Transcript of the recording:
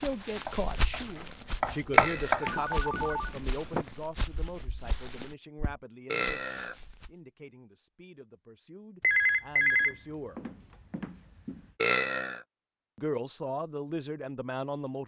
He'll get caught, sure. She could hear the staccato reports from the open exhaust of the motorcycle diminishing rapidly in the distance, indicating the speed of the pursued and the pursuer. The girl saw the lizard and the man on the motorcycle